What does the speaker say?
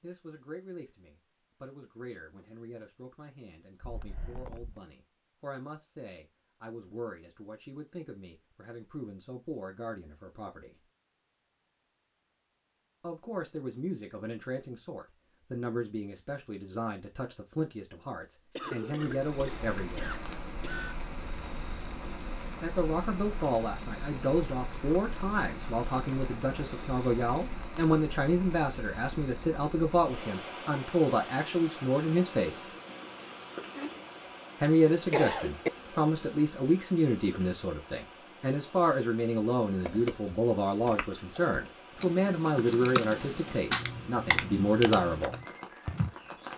This was a great relief to me, but it was greater when Henrietta stroked my hand and called me poor old Bunny, for I must say I was worried as to what she would think of me for having proven so poor a guardian of her property. Of course there was music of an entrancing sort, the numbers being especially designed to touch the flintiest of hearts, and Henrietta was everywhere. At the Rockerbilt ball last night I dozed off 4 times while talking with the Duchess of Knarvoyal, and when the Chinese ambassador asked me to sit out the gavotte with him, I'm told I actually snored in his face. Henrietta's suggestion promised at least a week's immunity from this sort of thing, and as far as remaining alone in the beautiful Bolivar Lodge was concerned, to a man of my literary and artistic tastes, nothing could be more desirable.